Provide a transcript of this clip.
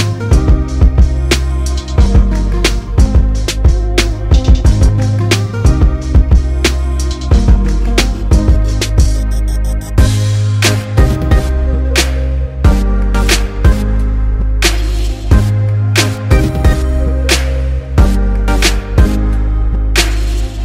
(no speech)